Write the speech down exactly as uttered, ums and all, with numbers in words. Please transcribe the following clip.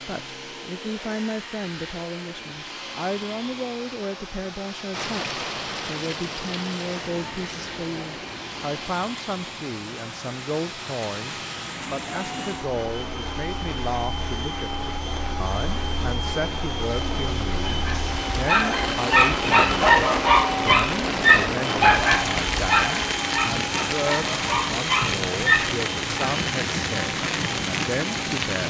But if we find my friend the tall Englishman, either on the road or at the Père Blanchard's hut, there will be ten more gold pieces for you. I found some tea and some gold coins, but as to the gold, it made me laugh to look at it. I and set to work till noon. Then I ate my dinner. Then I went back to my cabin and worked once more till the sun had set, and then to bed.